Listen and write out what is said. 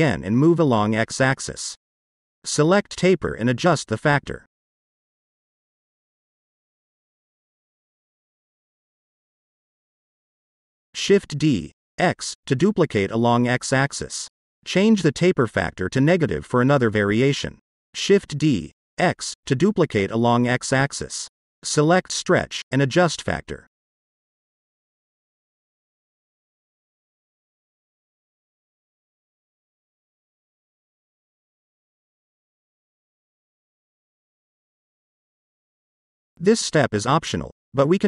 again and move along x-axis. Select taper and adjust the factor. Shift D, X, to duplicate along x-axis. Change the taper factor to negative for another variation. Shift D, X, to duplicate along x-axis. Select stretch and adjust factor. This step is optional, but we can